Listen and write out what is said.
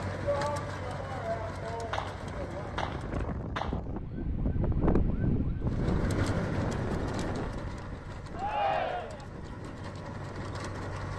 (no speech)